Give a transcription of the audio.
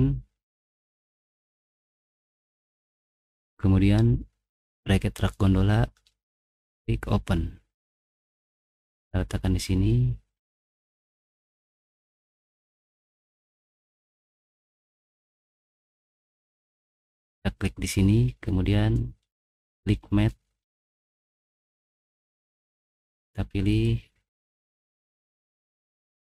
kemudian bracket rak gondola, klik open, kita letakkan di sini. Kita klik di sini, kemudian klik matte, kita pilih